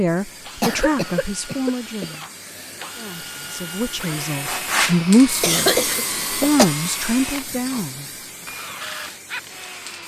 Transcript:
the track of his former journey. Branches of witch hazel and moosewood, forms trampled down.